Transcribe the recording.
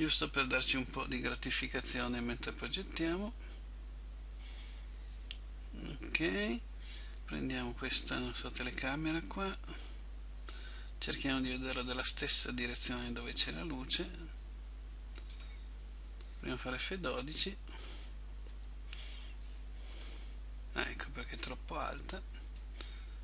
giusto per darci un po' di gratificazione mentre progettiamo. Ok, prendiamo questa nostra telecamera qua, cerchiamo di vederla dalla stessa direzione dove c'è la luce. Proviamo a fare F12. Ecco perché è troppo alta.